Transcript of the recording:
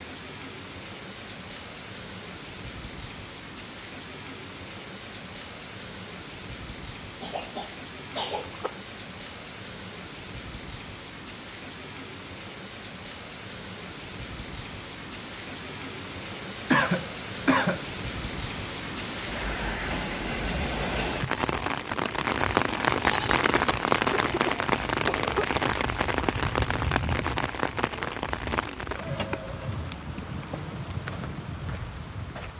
(no speech)